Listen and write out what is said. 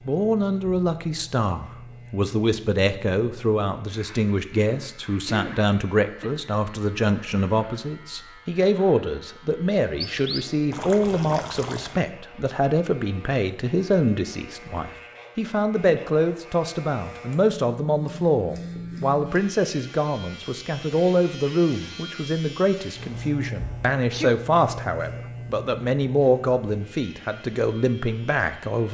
"Born under a lucky star," was the whispered echo throughout the distinguished guests who sat down to breakfast after the junction of opposites. He gave orders that Mary should receive all the marks of respect that had ever been paid to his own deceased wife. He found the bedclothes tossed about, and most of them on the floor, while the princess's garments were scattered all over the room, which was in the greatest confusion. Vanished so fast, however, but that many more goblin feet had to go limping back over